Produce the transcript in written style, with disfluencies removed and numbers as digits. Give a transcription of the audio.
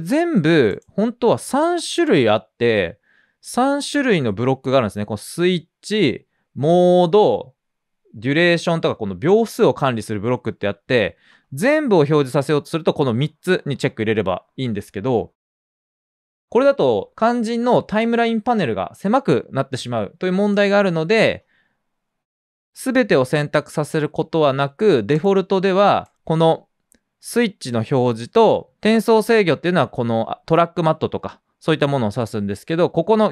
全部本当は3種類あって、3種類のブロックがあるんですね。このスイッチ、モード、デュレーションとかこの秒数を管理するブロックってあって、全部を表示させようとするとこの3つにチェック入れればいいんですけど、これだと肝心のタイムラインパネルが狭くなってしまうという問題があるので、全てを選択させることはなく、デフォルトではこのスイッチの表示と転送制御っていうのはこのトラックマットとかそういったものを指すんですけど、ここの